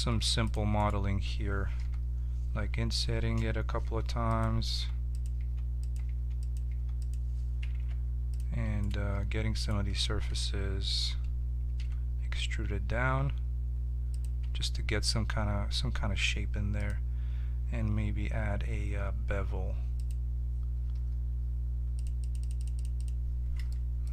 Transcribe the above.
some simple modeling here, like insetting it a couple of times and getting some of these surfaces extruded down just to get some kind of shape in there, and maybe add a bevel.